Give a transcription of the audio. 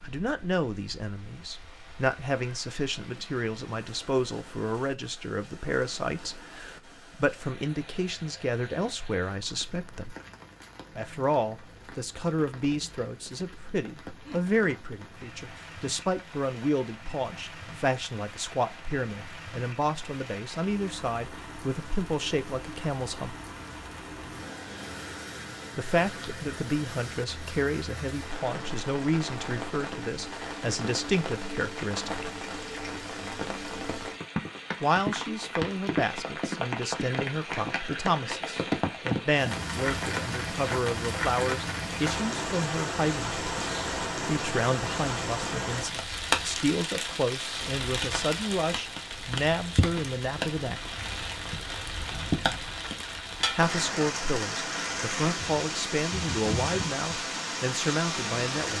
I do not know these enemies, not having sufficient materials at my disposal for a register of the parasites, but from indications gathered elsewhere I suspect them. After all, this cutter of bees' throats is a very pretty creature, despite her unwieldy paunch, fashioned like a squat pyramid, and embossed on the base, on either side, with a pimple shaped like a camel's hump. The fact that the bee huntress carries a heavy paunch is no reason to refer to this as a distinctive characteristic. While she is filling her baskets and distending her crop, the Thomasus, a bandit working under cover of the flowers, issues from her hiding place, creeps round behind a cluster of insects, steals up close, and with a sudden rush, nabs her in the nape of the neck. Half a score of pillars, the front hall expanded into a wide mouth and surmounted by a network